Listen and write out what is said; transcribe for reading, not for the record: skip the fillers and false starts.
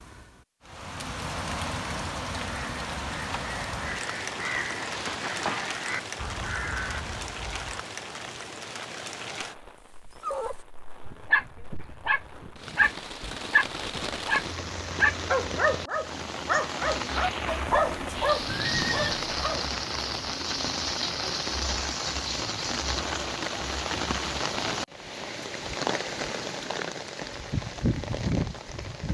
(no speech)